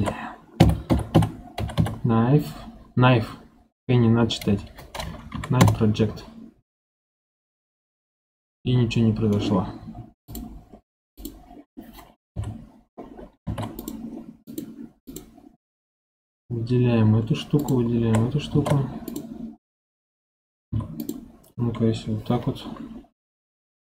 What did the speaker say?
Knife. И не надо читать. Knife project. И ничего не произошло. Выделяем эту штуку, выделяем эту штуку. Ну-ка, если вот так вот.